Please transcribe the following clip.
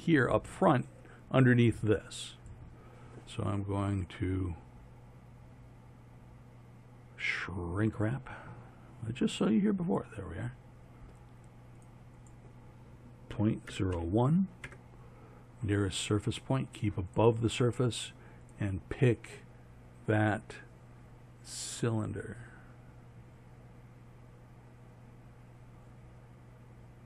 here up front underneath this. So I'm going to shrink wrap. I just saw you here before. There we are. 0.01. Nearest surface point. Keep above the surface and pick that cylinder.